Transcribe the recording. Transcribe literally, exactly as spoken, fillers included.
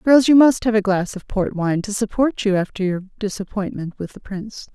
Girls, you must have a glass of port wine to support you after your disappointment with the prince.